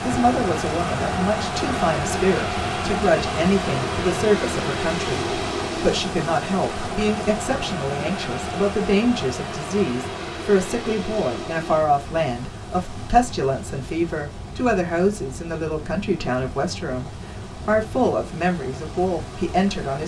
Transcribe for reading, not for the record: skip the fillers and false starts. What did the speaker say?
His mother was a woman of much too fine a spirit to grudge anything for the service of her country, but she could not help being exceptionally anxious about the dangers of disease for a sickly boy in a far-off land, of pestilence and fever. 2 other houses in the little country town of Westerham are full of memories of Wolfe. He entered on his